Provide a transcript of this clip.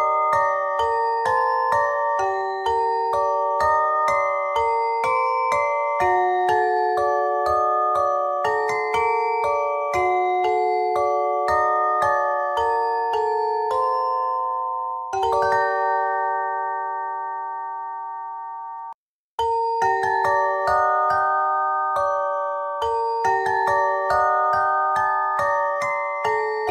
(no speech)